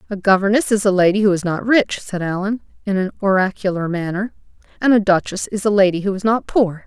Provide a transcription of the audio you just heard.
"A governess is a lady who is not rich," said Alan, in an oracular manner, "and a duchess is a lady who is not poor."